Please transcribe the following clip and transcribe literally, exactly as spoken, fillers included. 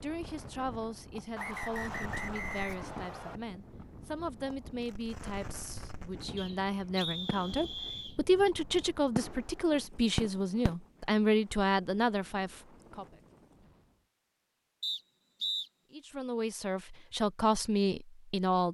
During his travels, it had befallen him to meet various types of men. Some of them it may be types which you and I have never encountered, but even to Chichikov this particular species was new. I'm ready to add another five kopek. Each runaway serf shall cost me, in all,